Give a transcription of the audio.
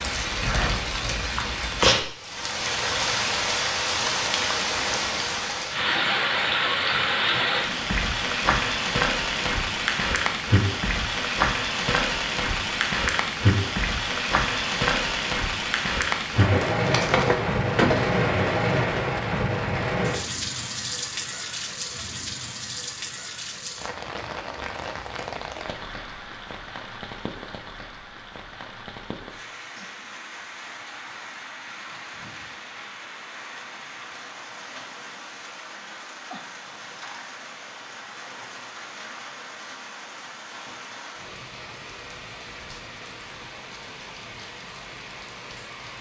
(no speech)